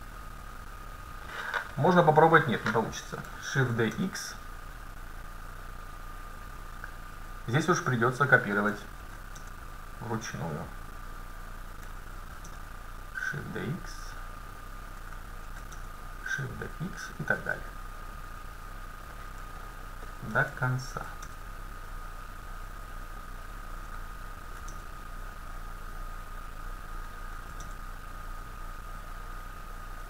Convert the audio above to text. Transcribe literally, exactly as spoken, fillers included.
Можно попробовать, нет, не получится. Shift-D X. Здесь уж придется копировать вручную. Shift-D X. Shift-D X и так далее. До конца.